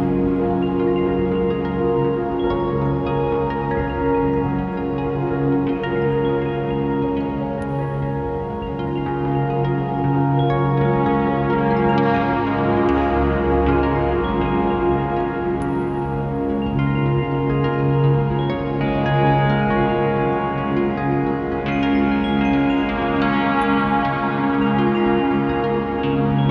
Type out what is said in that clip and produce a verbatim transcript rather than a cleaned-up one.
(no speech)